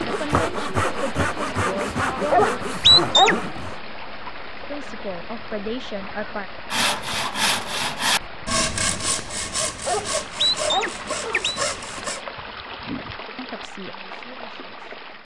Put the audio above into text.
Principle of predation are part.